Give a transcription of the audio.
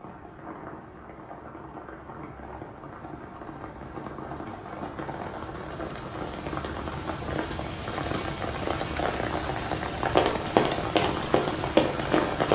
(no speech)